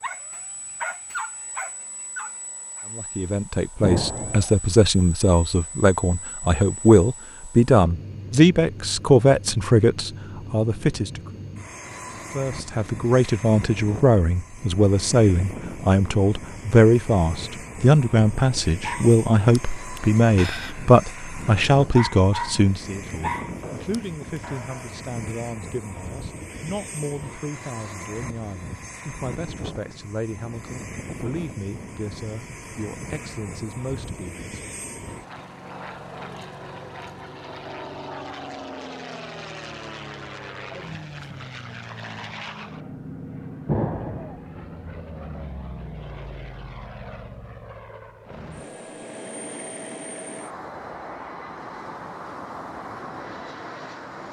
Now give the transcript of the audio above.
Unlucky event take place as they're possessing themselves of Leghorn, I hope will be done. Xebecs, corvettes and frigates are the fittest to first have the great advantage of rowing as well as sailing, I am told, very fast. The underground passage will, I hope, be made, but I shall, please God, soon see it all. Including the 1,500 standard arms given by us, not more than 3,000 are in the island. With my best respects to Lady Hamilton, believe me, dear sir, your Excellency's most obedient.